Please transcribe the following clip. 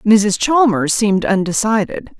Mrs. Chalmers seemed undecided.